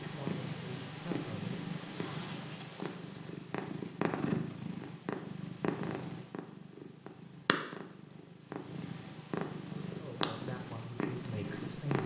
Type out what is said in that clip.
That one make the same.